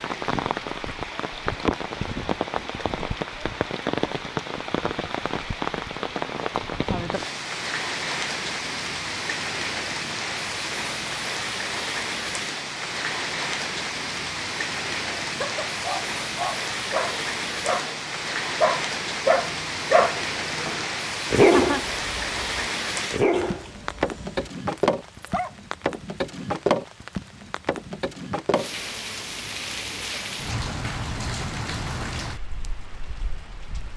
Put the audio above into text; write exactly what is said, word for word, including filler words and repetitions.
(no speech)